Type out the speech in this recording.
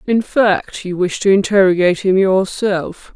In fact, you wish to interrogate him yourself.